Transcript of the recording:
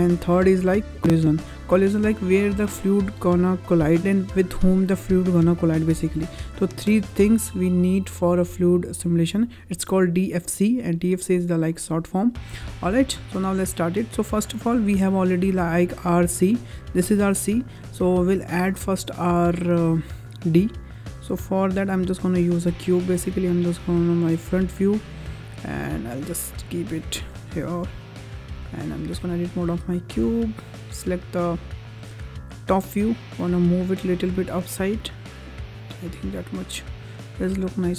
And third is like collision. Collision like where the fluid gonna collide and with whom the fluid gonna collide basically. So 3 things we need for a fluid simulation. It's called DFC, and DFC is the like short form. Alright, so now let's start it. So first of all, we have already like our C. This is our C. So we'll add first our D. So for that I'm just gonna use a cube basically. I'm just going on my front view and I'll just keep it here, and I'm just gonna edit mode of my cube, select the top view, wanna move it little bit upside. I think that much does look nice